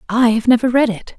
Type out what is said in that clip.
I've never read it.